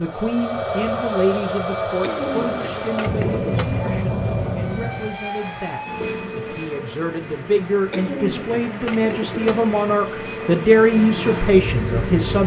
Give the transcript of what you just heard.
The queen and the ladies of the court both stimulated his passion and represented that if he exerted the vigor and dissuade the majesty of a monarch, the daring usurpations of his subjects